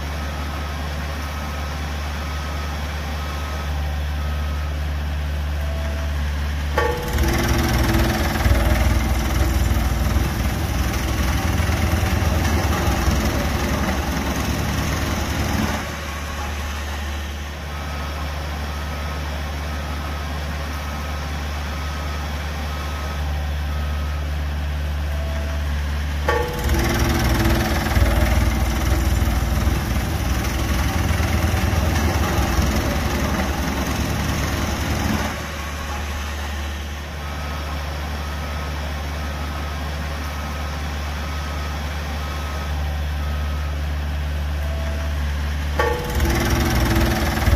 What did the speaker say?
(no speech)